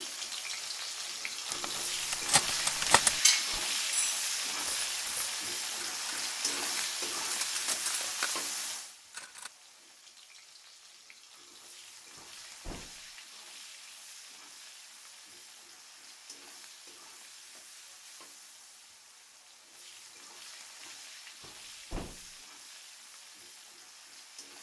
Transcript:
(no speech)